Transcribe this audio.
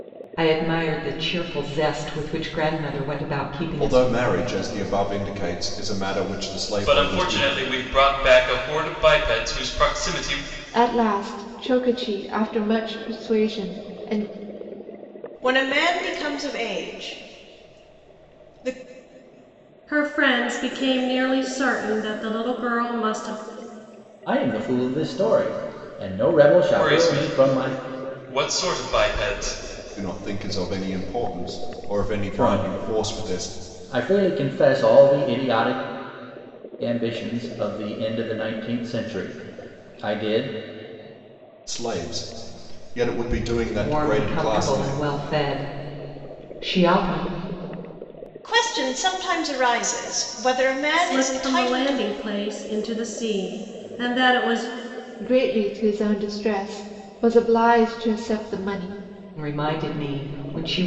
I admired the cheerful zest with which grandmother went about keeping us. Although marriage, as the above indicates, is a matter which the slave... But unfortunately, we've brought back a horde of bipeds whose proximity... At last, Chokichi, after much persuasion, and... When a man becomes of age... Her friends became nearly certain that the little girl must have... I am the fool of this story, and no rebel shall hurl me from my... What sort of bipeds? Do not think is of any importance, or of any binding force for this. I freely confess all the idiotic ambitions of the end of the 19th century. I did. Slaves. Yet it would be doing that degraded class... Warm, comfortable, and well-fed. Shialpa. Question sometimes arises whether a man is entitled... from the landing place into the sea, and that it was... greatly to his own distress, was obliged to accept the money. Reminded me when she